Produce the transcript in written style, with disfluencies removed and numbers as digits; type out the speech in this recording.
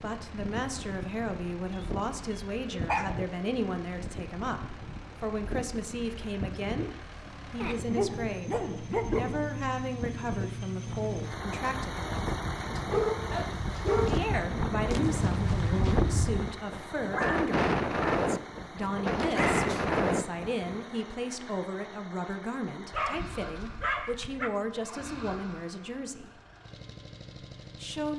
But the master of Harrowby would have lost his wager had there been anyone there to take him up. For when Christmas Eve came again, he was in his grave, never having recovered from the cold contracted by Pierre provided himself with a warm suit of fur underwear. Donning this with the inside in, he placed over it a rubber garment, tight-fitting, which he wore just as a woman wears a jersey. Shown